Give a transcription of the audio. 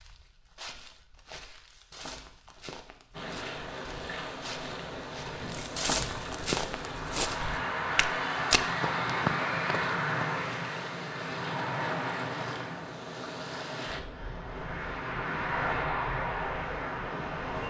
(no speech)